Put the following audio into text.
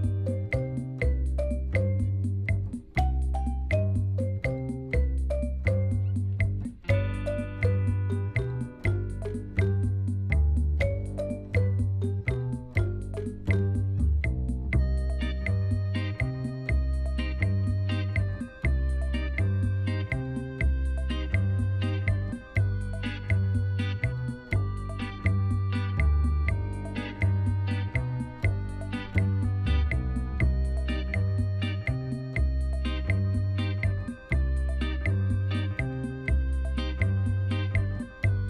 (no speech)